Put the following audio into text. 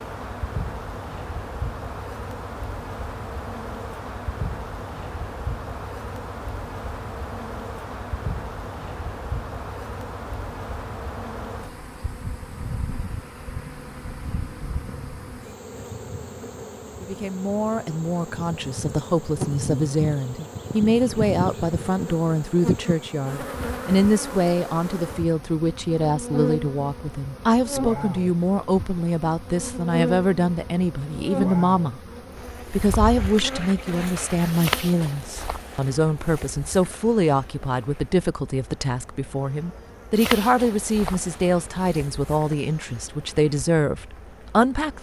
He became more and more conscious of the hopelessness of his errand. He made his way out by the front door and through the churchyard, and in this way onto the field through which he had asked Lily to walk with him. I have spoken to you more openly about this than I have ever done to anybody, even to Mama, because I have wished to make you understand my feelings. On his own purpose, and so fully occupied with the difficulty of the task before him, that he could hardly receive Mrs. Dale's tidings with all the interest which they deserved. Unpack